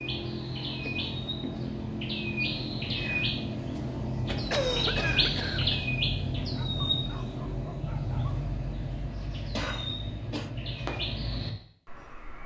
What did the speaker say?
(no speech)